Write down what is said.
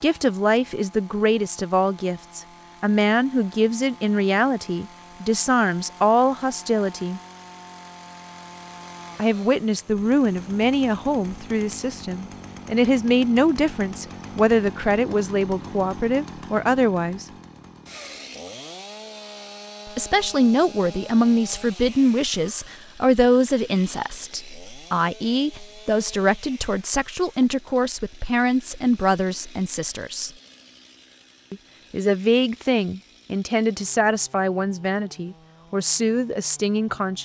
gift of life is the greatest of all gifts. A man who gives it in reality disarms all hostility. I have witnessed the ruin of many a home through this system, and it has made no difference whether the credit was labeled cooperative or otherwise. Especially noteworthy among these forbidden wishes are those of incest, i.e., those directed towards sexual intercourse with parents and brothers and sisters. Is a vague thing intended to satisfy one's vanity or soothe a stinging conscience.